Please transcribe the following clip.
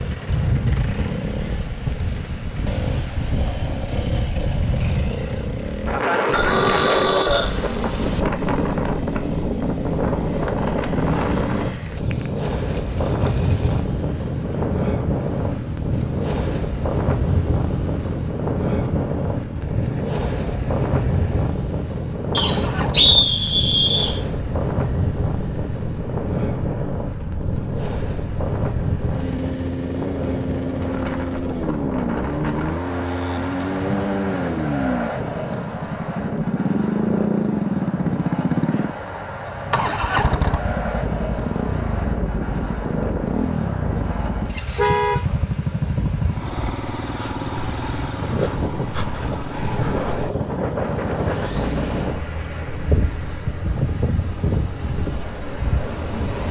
(no speech)